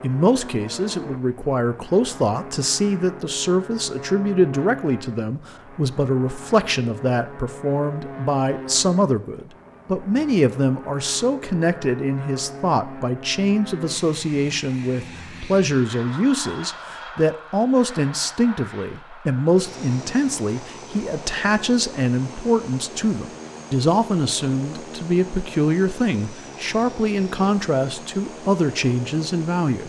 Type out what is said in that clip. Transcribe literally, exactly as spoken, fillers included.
In most cases, it would require close thought to see that the service attributed directly to them was but a reflection of that performed by some other good. But many of them are so connected in his thought by chains of association with pleasures or uses that almost instinctively and most intensely he attaches an importance to them. It is often assumed to be a peculiar thing, sharply in contrast to other changes in value.